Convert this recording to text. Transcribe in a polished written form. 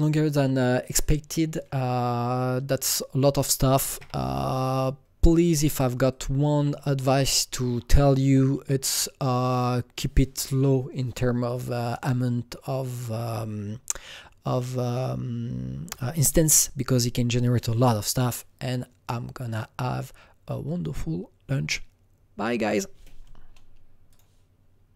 longer than expected. That's a lot of stuff. Please, if I've got one advice to tell you, it's keep it low in terms of amount of instance, because it can generate a lot of stuff. And I'm gonna have a wonderful lunch. Bye guys.